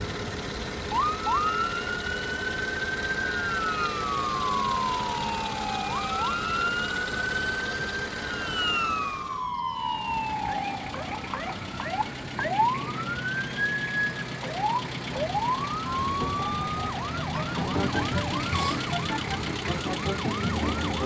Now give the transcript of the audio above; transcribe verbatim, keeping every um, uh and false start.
(no speech)